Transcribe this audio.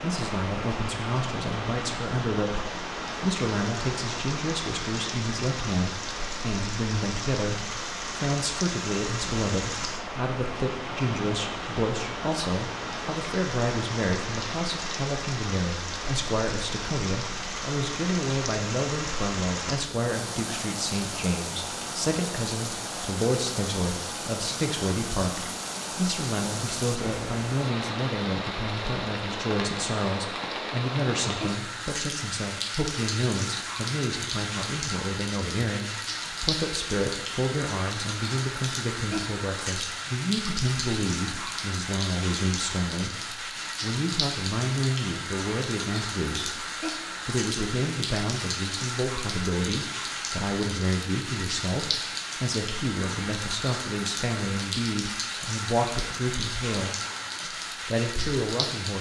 Mrs. Lionel opens her nostrils and bites her underlip. Mr. Lionel takes his gingerous whiskers in his left hand, and, bringing them together, frowns furtively at his beloved. Out of the thick, gingerous bush, also, our fair bride was married from the house of Hamilton Denery, Esquire of Stuconia, and was driven away by Melvin Cromwell, Esquire of Duke Street, St. James, second cousin to Lord Stigsworth, of Stigsworthy Park. Mr. Lionel bestows a by no means loving look upon the partner of his joys and sorrows, and would never something, but sets himself hokey and noons, amazed to find how intimately they know the errand, pluck up spirit, fold their arms, and begin to contradict him before breakfast. Do you pretend to believe, Mrs. Lionel resumes sternly, when you talk of my knowing you for worldly advantages, that it was within the bounds of reasonable probability that I would have married you to yourself, as if he were the Mephistopheles family indeed, and had walked with drooping tail, that imperial rocking horse